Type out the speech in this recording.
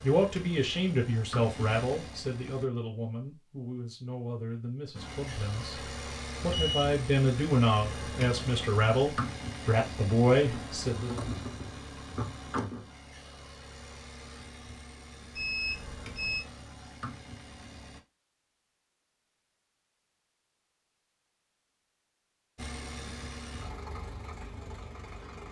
"You ought to be ashamed of yourself, Rattle," said the other little woman, who was no other than Mrs. Clubface. "What have I been a-doing of?" asked Mr. Rattle. "Drat the boy," said the...